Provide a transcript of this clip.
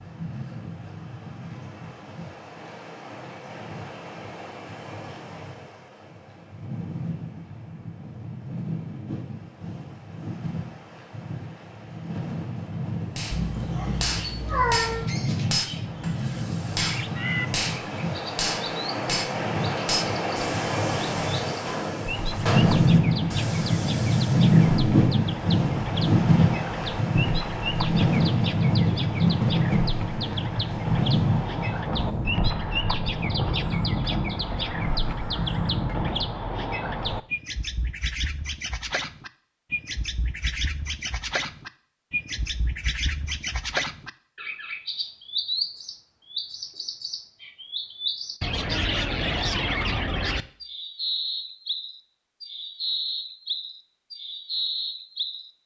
(no speech)